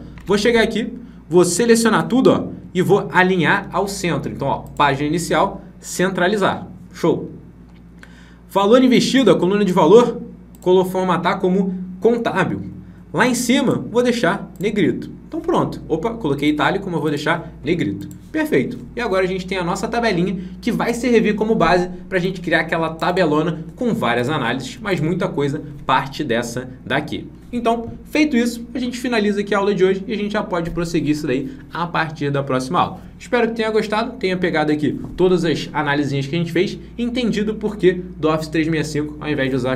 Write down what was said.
Vou chegar aqui, vou selecionar tudo, ó, e vou alinhar ao centro. Então, ó, página inicial, centralizar. Show. Valor investido, a coluna de valor, vou formatar como contábil. Lá em cima, vou deixar negrito. Então pronto. Opa, coloquei itálico, mas vou deixar negrito. Perfeito. E agora a gente tem a nossa tabelinha que vai servir como base para a gente criar aquela tabelona com várias análises, mas muita coisa parte dessa daqui. Então, feito isso, a gente finaliza aqui a aula de hoje e a gente já pode prosseguir isso daí a partir da próxima aula. Espero que tenha gostado, tenha pegado aqui todas as análises que a gente fez e entendido o porquê do Office 365 ao invés de usar